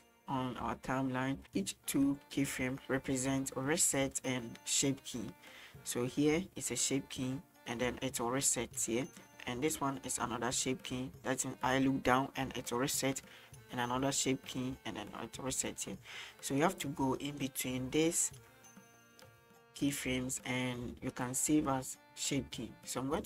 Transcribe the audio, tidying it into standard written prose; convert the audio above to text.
on our timeline. Each 2 keyframes represent a reset and shape key. So here is a shape key, and then it will reset here, and this one is another shape key. That's in I look down and it will reset, and another shape key, and then it will reset here. So you have to go in between these keyframes and you can save as shape key. So I'm going